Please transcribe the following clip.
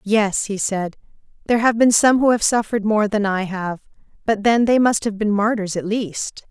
"Yes," he said, "there have been some who have suffered more than I have, but then they must have been martyrs at least."